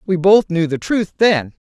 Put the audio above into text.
We both knew the truth then.